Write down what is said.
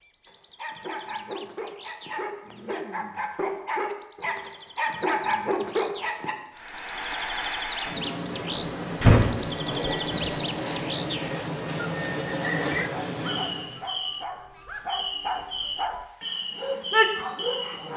(no speech)